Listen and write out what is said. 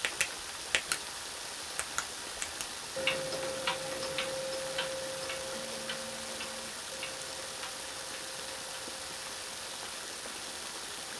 (no speech)